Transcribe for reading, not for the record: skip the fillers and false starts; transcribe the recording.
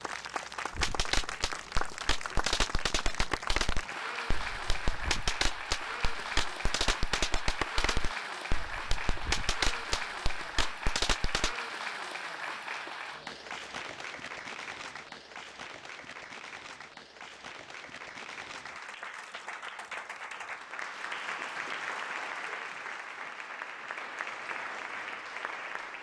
(no speech)